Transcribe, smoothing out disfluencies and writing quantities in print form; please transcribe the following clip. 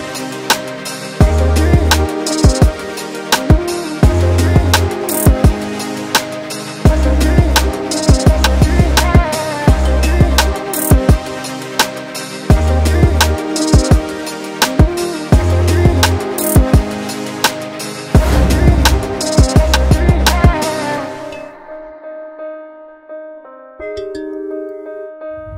(no speech)